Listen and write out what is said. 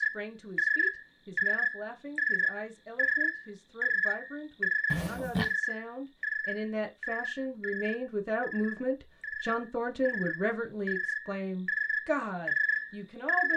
sprang to his feet, his mouth laughing, his eyes eloquent, his throat vibrant with unuttered sound, and in that fashion remained without movement, John Thornton would reverently exclaim, "God, you can all but